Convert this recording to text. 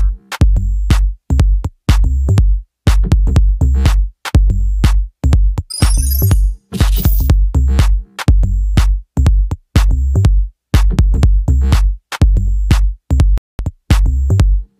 (no speech)